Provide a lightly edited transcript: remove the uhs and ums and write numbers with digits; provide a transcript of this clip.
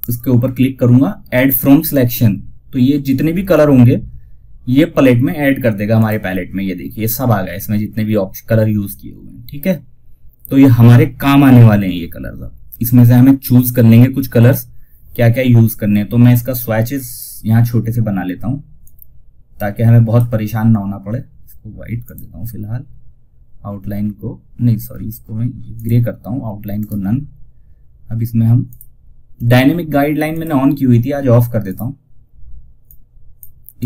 इसके ऊपर क्लिक करूंगा, ऐड फ्रॉम सिलेक्शन, तो ये जितने भी कलर होंगे ये पैलेट में ऐड कर देगा हमारे पैलेट में। ये देखिए सब आ गए इसमें, जितने भी कलर यूज किए हुए हैं। ठीक है, तो ये हमारे काम आने वाले हैं ये कलर्स। अब इसमें से हमें चूज कर लेंगे कुछ कलर्स क्या क्या यूज करने हैं। तो मैं इसका स्वैचेस यहाँ छोटे से बना लेता हूँ ताकि हमें बहुत परेशान ना होना पड़े। इसको व्हाइट कर देता हूँ फिलहाल, आउटलाइन को नहीं, सॉरी इसको मैं ग्रे करता हूँ, आउटलाइन को नन। अब इसमें हम डायनेमिक गाइडलाइन मैंने ऑन की हुई थी, आज ऑफ कर देता हूँ।